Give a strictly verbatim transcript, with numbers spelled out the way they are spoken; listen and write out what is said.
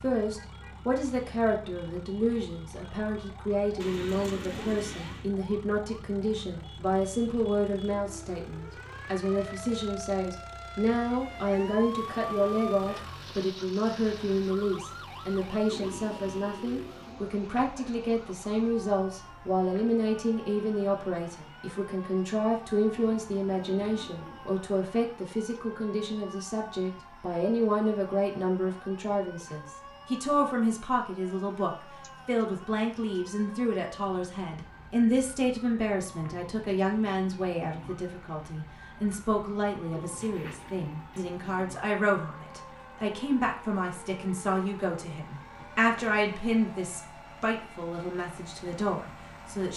First, what is the character of the delusions apparently created in the mind of the person in the hypnotic condition by a simple word-of-mouth statement, as when a physician says, "Now I am going to cut your leg off, but it will not hurt you in the least," and the patient suffers nothing? We can practically get the same results while eliminating even the operator, if we can contrive to influence the imagination or to affect the physical condition of the subject by any one of a great number of contrivances. He tore from his pocket his little book, filled with blank leaves, and threw it at Toller's head. In this state of embarrassment, I took a young man's way out of the difficulty, and spoke lightly of a serious thing. Visiting cards, I wrote on it. I came back for my stick and saw you go to him, after I had pinned this spiteful little message to the door, so that